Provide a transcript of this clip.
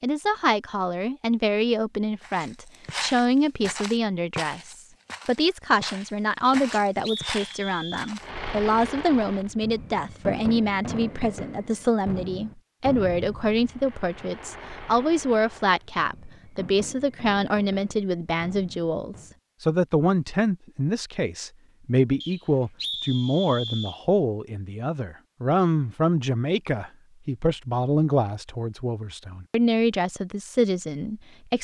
It is a high collar and very open in front, showing a piece of the underdress. But these cautions were not all the guard that was placed around them. The laws of the Romans made it death for any man to be present at the solemnity. Edward, according to the portraits, always wore a flat cap, the base of the crown ornamented with bands of jewels. So that the 1/10 in this case may be equal to more than the whole in the other. Rum from Jamaica. He pushed bottle and glass towards Wolverstone. Ordinary dress of the citizen,